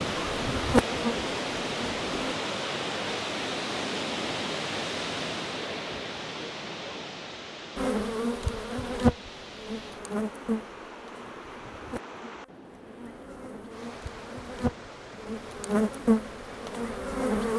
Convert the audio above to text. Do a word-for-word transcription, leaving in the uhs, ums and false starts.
(no speech)